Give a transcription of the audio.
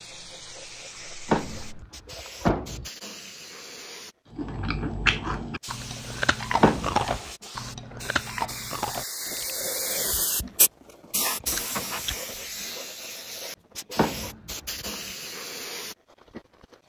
(no speech)